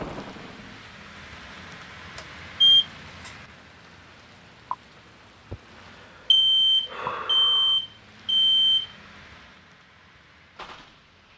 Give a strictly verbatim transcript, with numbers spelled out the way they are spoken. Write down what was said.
(no speech)